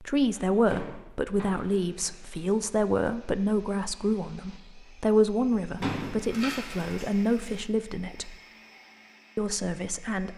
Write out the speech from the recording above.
Trees there were, but without leaves. Fields there were, but no grass grew on them. There was one river, but it never flowed, and no fish lived in it. Your service, and